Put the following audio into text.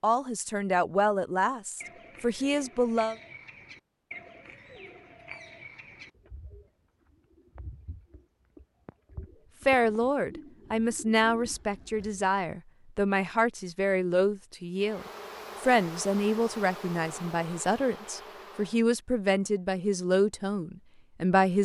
All has turned out well at last, for he is beloved. Fair lord, I must now respect your desire, though my heart is very loath to yield. Friend was unable to recognize him by his utterance, for he was prevented by his low tone, and by his